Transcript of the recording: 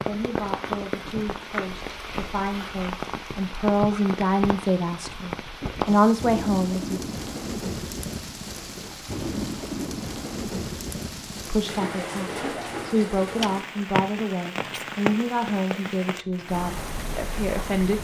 Then he bought her the 2 first, the fine coat, and pearls and diamonds they'd asked for, and on his way home as he pushed back his hat, so he broke it off and brought it away, and when he got home he gave it to his daughter. If you're offended,